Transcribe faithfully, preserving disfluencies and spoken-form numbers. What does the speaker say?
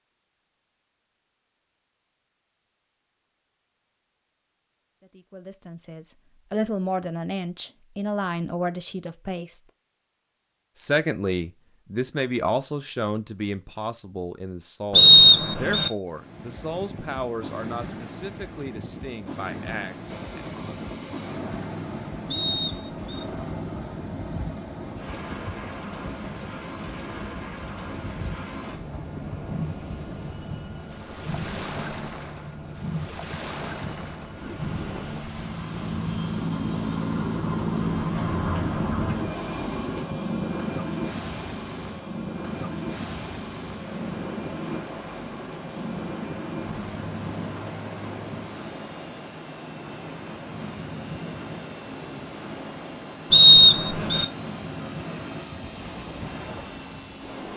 At equal distances, a little more than an inch, in a line over the sheet of paste. Secondly, this may be also shown to be impossible in the soul. Therefore, the soul's powers are not specifically distinct by acts.